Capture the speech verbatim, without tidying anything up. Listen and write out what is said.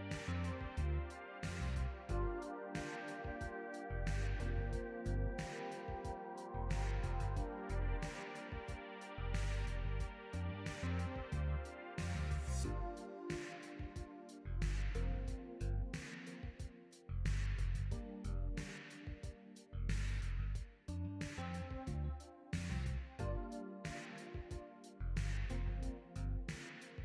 (no speech)